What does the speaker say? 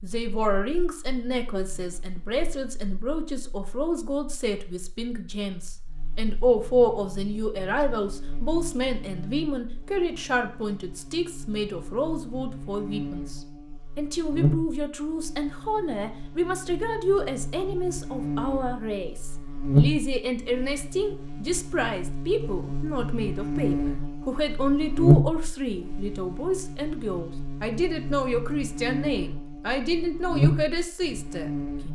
They wore rings and necklaces and bracelets and brooches of rose gold set with pink gems. And all 4 of the new arrivals, both men and women, carried sharp-pointed sticks made of rosewood for weapons. Until we prove your truth and honor, we must regard you as enemies of our race. Lizzie and Ernestine despised people not made of paper, who had only 2 or 3 little boys and girls. I didn't know your Christian name. I didn't know you had a sister,